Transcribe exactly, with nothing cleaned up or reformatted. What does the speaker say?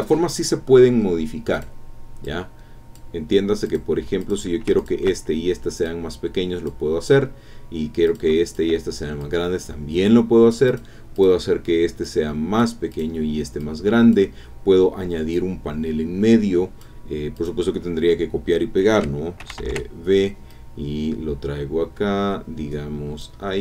Las formas sí se pueden modificar, ¿ya? Entiéndase que, por ejemplo, si yo quiero que este y este sean más pequeños, lo puedo hacer. Y quiero que este y este sean más grandes, también lo puedo hacer. Puedo hacer que este sea más pequeño y este más grande. Puedo añadir un panel en medio. Eh, por supuesto que tendría que copiar y pegar, ¿no? Se ve y lo traigo acá, digamos ahí.